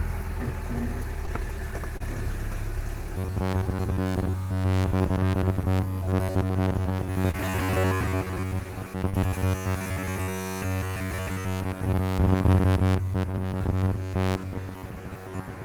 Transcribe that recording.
(no speech)